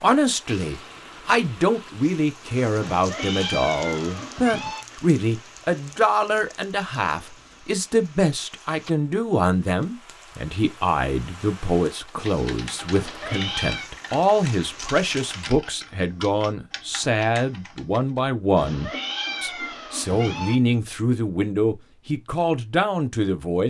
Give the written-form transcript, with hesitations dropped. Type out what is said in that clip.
Honestly, I don't really care about them at all. But really, $1.50 is the best I can do on them." And he eyed the poet's clothes with contempt. All his precious books had gone sad one by one. So, leaning through the window, he called down to the voice,